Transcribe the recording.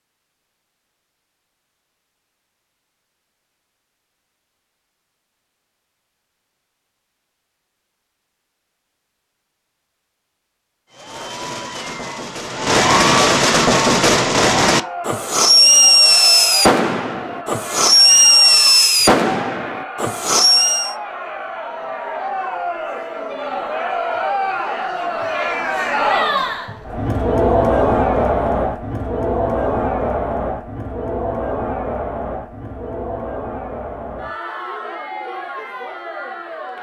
(no speech)